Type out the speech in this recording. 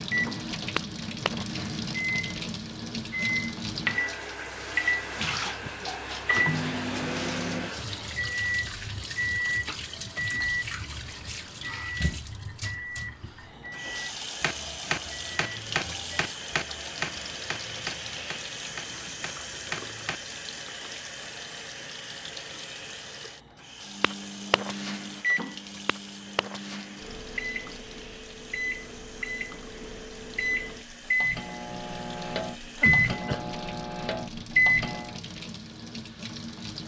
(no speech)